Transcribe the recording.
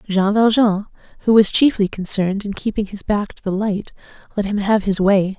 Jean Valjean, who was chiefly concerned in keeping his back to the light, let him have his way,